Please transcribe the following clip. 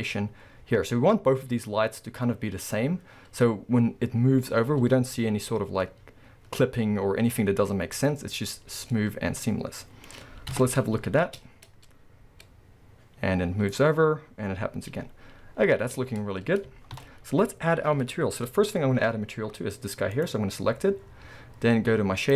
here. So we want both of these lights to kind of be the same. So when it moves over, we don't see any sort of like clipping or anything that doesn't make sense. It's just smooth and seamless. So let's have a look at that. And it moves over and it happens again. Okay, that's looking really good. So let's add our material. So the first thing I'm going to add a material to is this guy here. So I'm going to select it, then go to my shader.